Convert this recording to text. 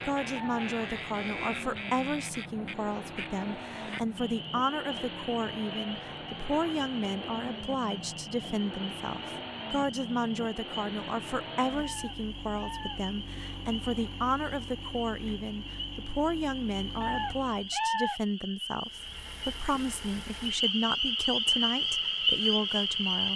guards of Manjor the Cardinal are forever seeking quarrels with them, and for the honor of the corps even, the poor young men are obliged to defend themselves. Guards of Manjor the Cardinal are forever seeking quarrels with them, and for the honor of the corps even, the poor young men are obliged to defend themselves. But promise me, if you should not be killed tonight, that you will go tomorrow.